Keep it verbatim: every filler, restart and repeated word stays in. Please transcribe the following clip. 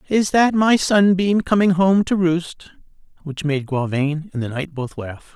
"Is that my sunbeam coming home to roost?" which made Gauvain and the knight both laugh.